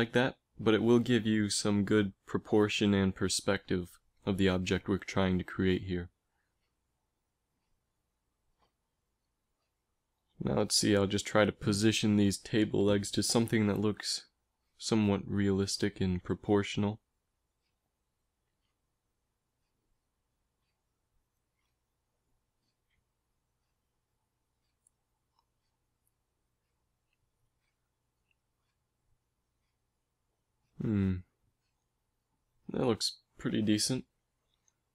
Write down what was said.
like that, but it will give you some good proportion and perspective of the object we're trying to create here. Now let's see, I'll just try to position these table legs to something that looks somewhat realistic and proportional. That looks pretty decent.